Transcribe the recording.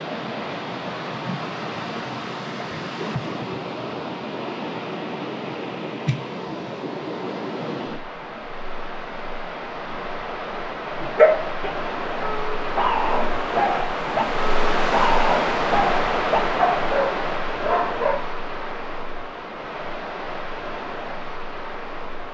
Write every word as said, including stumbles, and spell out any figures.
(no speech)